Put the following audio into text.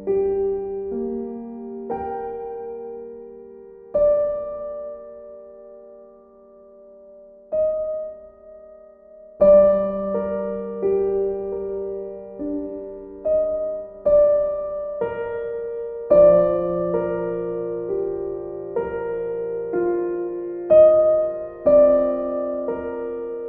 (no speech)